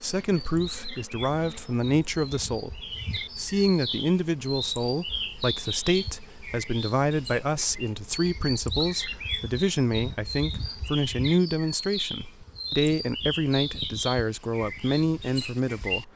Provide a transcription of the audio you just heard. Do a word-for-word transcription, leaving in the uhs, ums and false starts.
The second proof is derived from the nature of the soul, seeing that the individual soul, like the State, has been divided by us into three principles. The division may, I think, furnish a new demonstration. Every day and every night desires grow up many and formidable,